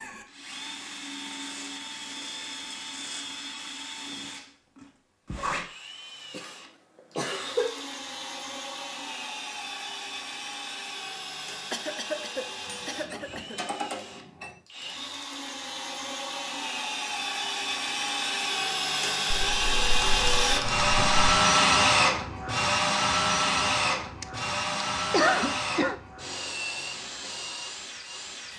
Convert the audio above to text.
(no speech)